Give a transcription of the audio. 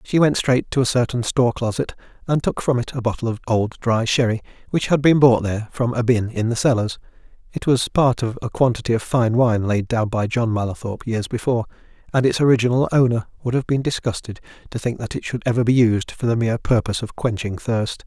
She went straight to a certain store closet and took from it a bottle of old dry sherry, which had been brought there from a bin in the cellars. It was part of a quantity of fine wine laid down by John Mallathorpe years before, and its original owner would have been disgusted to think that it should ever be used for the mere purpose of quenching thirst.